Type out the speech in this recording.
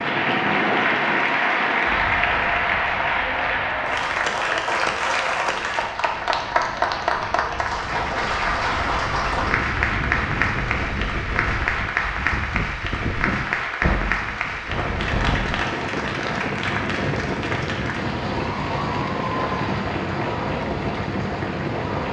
(no speech)